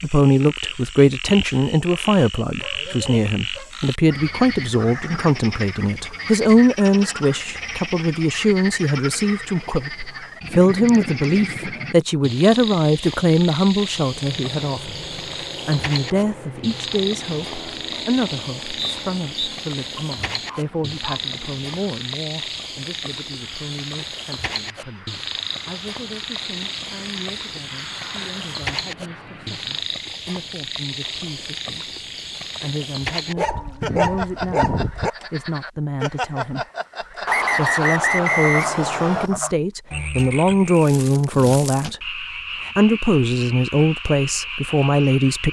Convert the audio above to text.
The pony looked with great attention into a fire plug that was near him, and appeared to be quite absorbed in contemplating it. His own earnest wish, coupled with the assurance he had received from Quilp, filled him with the belief that she would yet arrive to claim the humble shelter he had offered. And from the death of each day's hope, another hope sprung up to live tomorrow. Therefore he patted the pony more and more, and this liberty the pony most sensibly permitted. As little as he finished time near together, he and his antagonist had suffered in the fortunes of 2 sisters, and his antagonist, who knows it now, is not the man to tell him. But Celesta holds his shrunken state in the long drawing-room for all that, and reposes in his old place before my lady's picture.